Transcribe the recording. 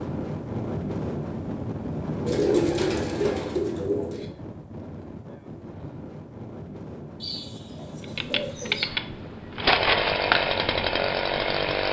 (no speech)